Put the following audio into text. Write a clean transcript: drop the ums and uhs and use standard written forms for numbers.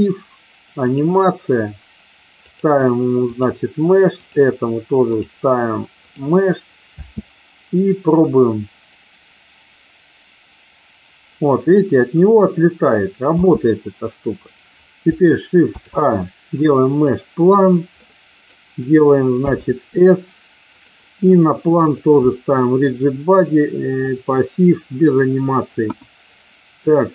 анимация. Ставим ему, значит, mesh. Этому тоже ставим mesh. И пробуем. Вот, видите, от него отлетает. Работает эта штука. Теперь Shift-A. Делаем mesh план. Делаем, значит, S. И на план тоже ставим rigid body, пассив без анимации. Так,